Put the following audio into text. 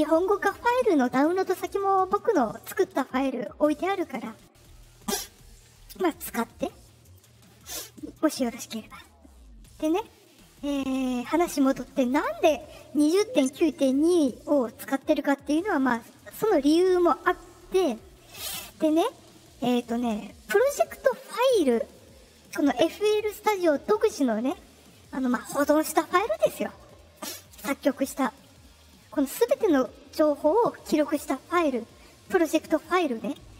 日本語化ファイルのダウンロード先も僕の作ったファイル置いてあるから、まあ使って、もしよろしければ。でね、話戻って、なんで 20.9.2 を使ってるかっていうのは、まあ、その理由もあって、でね、プロジェクトファイル、この FL スタジオ独自のね、まあ、保存したファイルですよ。作曲した。このすべての情報を記録したファイル、プロジェクトファイルね。